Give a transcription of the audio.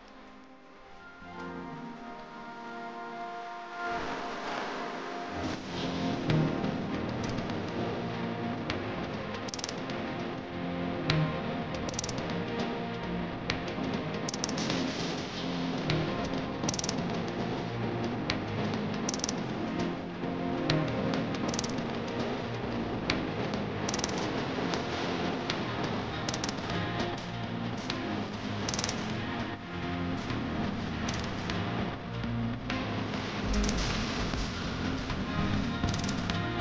(no speech)